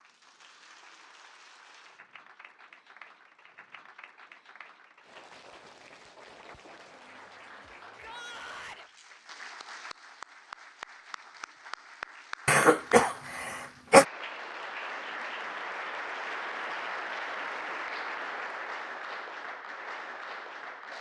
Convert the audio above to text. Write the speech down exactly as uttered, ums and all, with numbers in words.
(no speech)